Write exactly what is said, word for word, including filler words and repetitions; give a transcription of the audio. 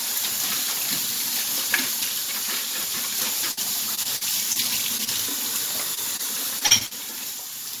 (no speech)